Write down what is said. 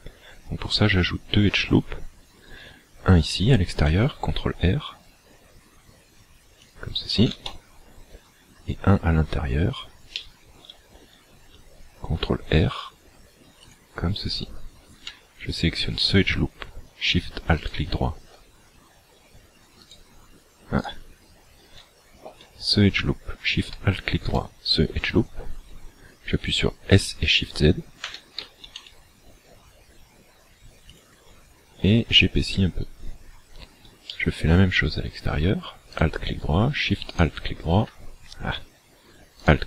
Donc pour ça, j'ajoute 2 edge loops. Un ici, à l'extérieur, CTRL R, comme ceci, et un à l'intérieur, CTRL R, comme ceci. Je sélectionne ce edge loop, Shift Alt clic droit. Ah. Ce edge loop, Shift Alt clic droit, ce edge loop. J'appuie sur S et Shift Z. Et j'épaissis un peu. Je fais la même chose à l'extérieur. Alt clic droit, Shift Alt clic droit. Ah. Alt